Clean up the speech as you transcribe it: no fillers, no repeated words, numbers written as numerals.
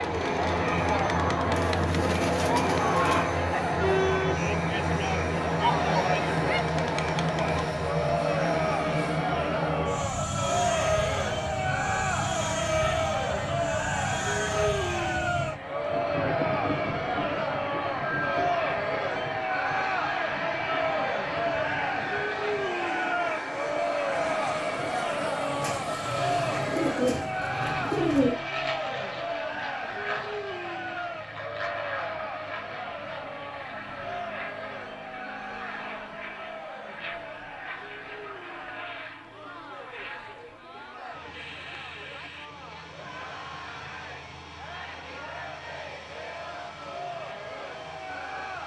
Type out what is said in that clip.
(no speech)